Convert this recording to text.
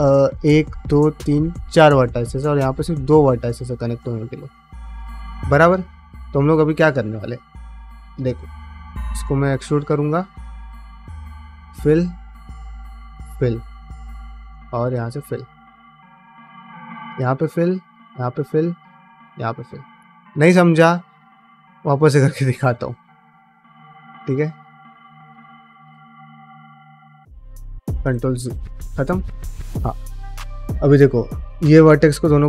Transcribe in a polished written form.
1 2 3 4 vertices और यहाँ पे सिर्फ 2 वर्टाइसेस है कनेक्ट होने के लिए, बराबर। तो हम लोग अभी क्या करने वाले, देखो इसको मैं एक्सट्रूड करूँगा, फिल और यहाँ से फिल, यहाँ पे फिल, यहाँ पे फिल, यहाँ पे फिल। नहीं समझा, वापस से करके दिखाता हूँ, ठीक है। कंट्रोल खत्म। हाँ, अभी देखो ये वर्टेक्स को दोनों